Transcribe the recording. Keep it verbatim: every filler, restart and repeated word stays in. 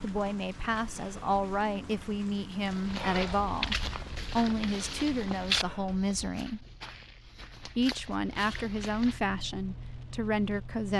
The boy may pass as all right if we meet him at a ball. Only his tutor knows the whole misery. Each one after his own fashion, to render Cosette